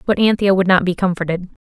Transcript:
But Anthea would not be comforted.